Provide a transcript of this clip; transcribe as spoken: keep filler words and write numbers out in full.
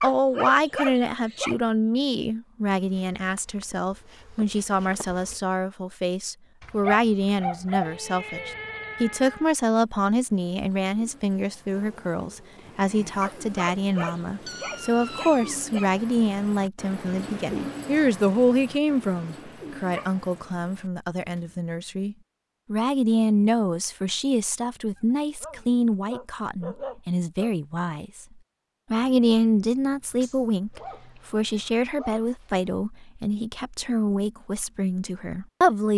Oh, why couldn't it have chewed on me? Raggedy Ann asked herself when she saw Marcella's sorrowful face, for Raggedy Ann was never selfish. He took Marcella upon his knee and ran his fingers through her curls as he talked to Daddy and Mama. So of course, Raggedy Ann liked him from the beginning. "Here's the hole he came from," cried Uncle Clem from the other end of the nursery. Raggedy Ann knows, for she is stuffed with nice, clean, white cotton and is very wise. Raggedy Ann did not sleep a wink, for she shared her bed with Fido, and he kept her awake whispering to her, "Lovely